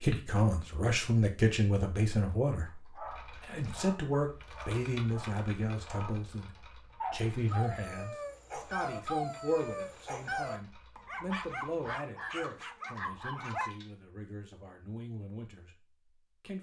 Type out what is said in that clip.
Kitty Collins rushed from the kitchen with a basin of water and set to work bathing Miss Abigail's temples and chafing her hands. Spotty, thrown forward at the same time, lent the blow added force from his infancy with the rigors of our New England winters.